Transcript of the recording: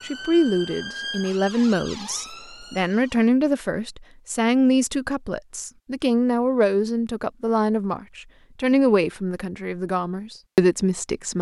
She preluded in 11 modes, then, returning to the first, sang these 2 couplets. The king now arose and took up the line of march, turning away from the country of the Gomers, with its mystic smile.